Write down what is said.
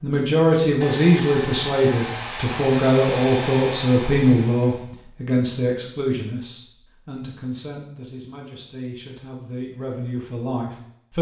The majority was easily persuaded to forego all thoughts of a penal law against the exclusionists, and to consent that His Majesty should have the revenue for life.